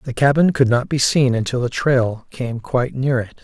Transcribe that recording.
The cabin could not be seen until the trail came quite near it.